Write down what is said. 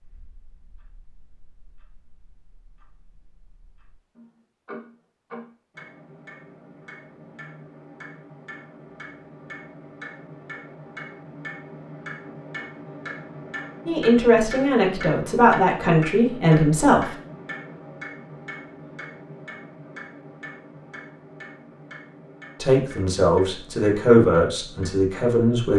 Interesting anecdotes about that country and himself. Take themselves to their coverts and to the caverns where